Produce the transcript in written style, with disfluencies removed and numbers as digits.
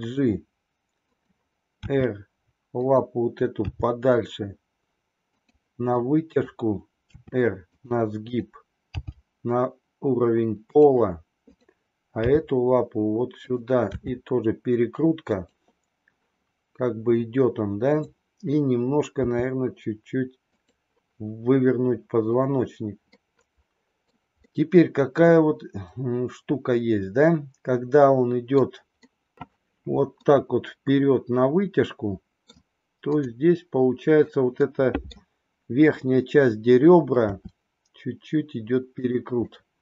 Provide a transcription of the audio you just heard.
G. R. Лапу вот эту подальше на вытяжку. R. На сгиб. На уровень пола. А эту лапу вот сюда. И тоже перекрутка. Как бы идет он, да? И немножко, наверное, чуть-чуть вывернуть позвоночник. Теперь какая вот штука есть, да? Когда он идет вот так вот вперед на вытяжку, то здесь получается вот эта верхняя часть, где ребра, чуть-чуть идет перекрут.